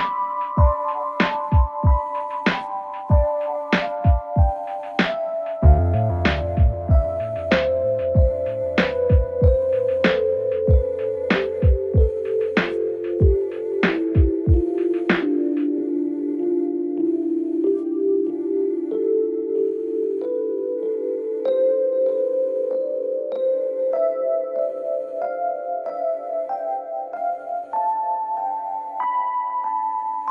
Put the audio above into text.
(no speech)